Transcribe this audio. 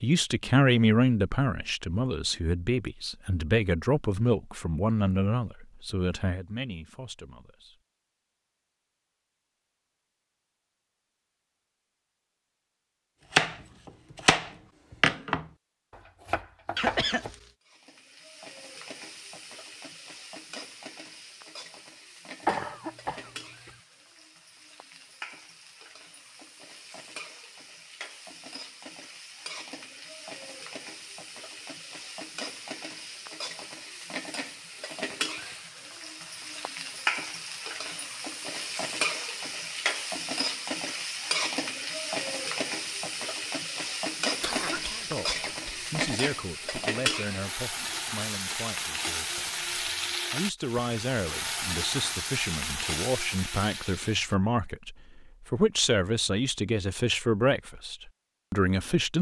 used to carry me round the parish to mothers who had babies, and beg a drop of milk from one and another, so that I had many foster mothers. Mrs. Aircoat put the letter in her pocket, smiling quietly to herself. I used to rise early and assist the fishermen to wash and pack their fish for market, for which service I used to get a fish for breakfast. Ordering a fish dinner